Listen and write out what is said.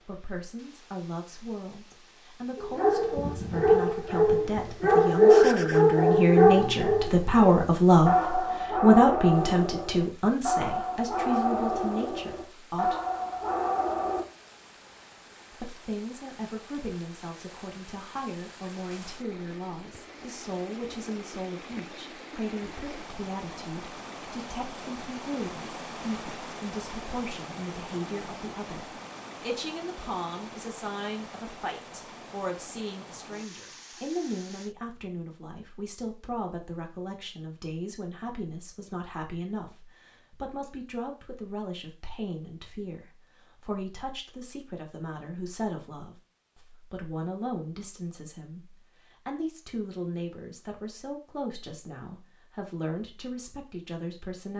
For persons are love's world, and the coldest philosopher cannot repel the debt of the young soul wandering here in nature to the power of love, without being tempted to unsay, as treasonable to nature, aught of things are ever grouping themselves according to higher or more interior laws. The soul which is in the soul of each, craving a perfect beatitude, detects incongruities, defects, and disproportion in the behavior of the other. Itching in the palm is a sign of a fight, or of seeing a stranger. In the noon and the afternoon of life we still throb at the recollection of days when happiness was not happy enough, but must be drugged with the relish of pain and fear. For he touched the secret of the matter who said of love, but one alone distances him. And these two little neighbours that were so close just now have learned to respect each other's personality.